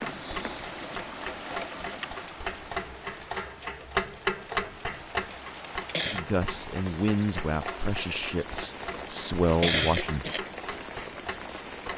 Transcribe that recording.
Gusts and winds waft precious ships, swell washing